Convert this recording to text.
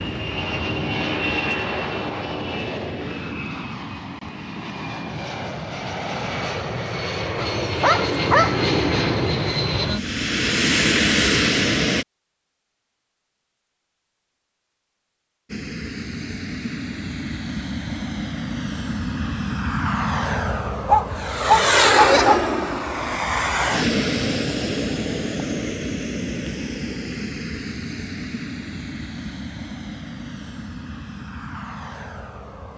(no speech)